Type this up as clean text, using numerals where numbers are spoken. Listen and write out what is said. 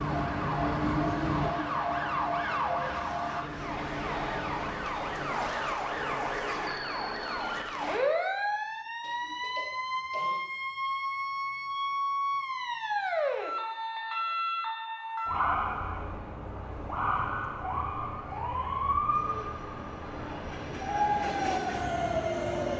(no speech)